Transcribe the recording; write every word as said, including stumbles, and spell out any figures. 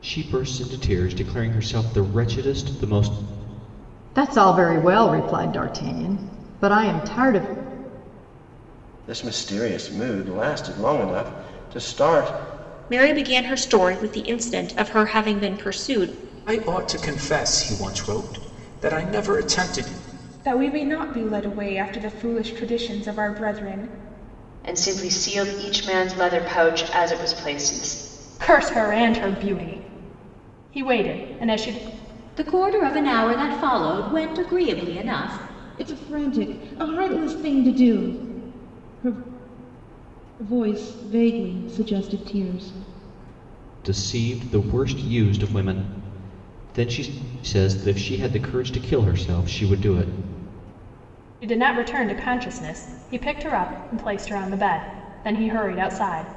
She burst into tears, declaring herself the wretchedest, the most... That's all very well, replied D'Artagnan, but I am tired of... This mysterious mood lasted long enough to start. Mary began her story with the incident of her having been pursued. I ought to confess, he once wrote, that I never attempted... That we may not be led away after the foolish traditions of our brethren. And simply sealed each man's leather pouch as it was placed. Curse her and her beauty. He waited, and as she... The quarter of an hour that followed went agreeably enough. It's a frantic, a heartless thing to do. Her, her voice vaguely suggested tears. Deceived, the worst used of women. Then she says that if she had the courage to kill herself, she would do it. She did not return to consciousness. He picked her up and placed her on the bed. Then he hurried outside.